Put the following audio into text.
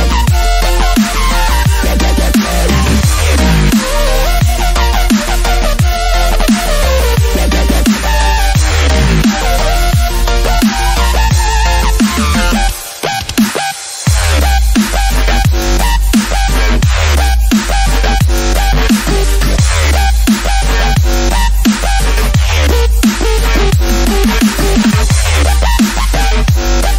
(no speech)